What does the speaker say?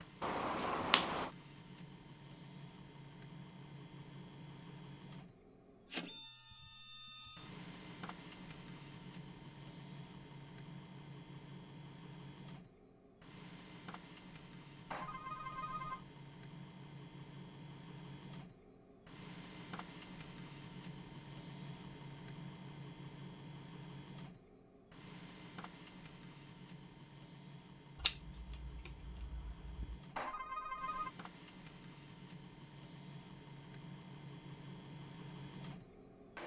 (no speech)